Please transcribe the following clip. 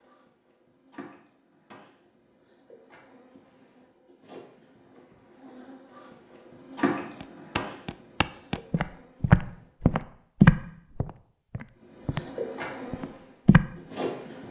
(no speech)